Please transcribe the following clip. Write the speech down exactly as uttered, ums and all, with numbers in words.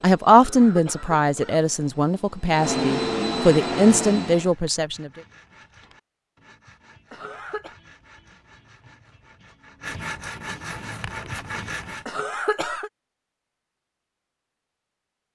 I have often been surprised at Edison's wonderful capacity for the instant visual perception of